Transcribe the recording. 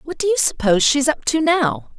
What do you suppose she's up to now?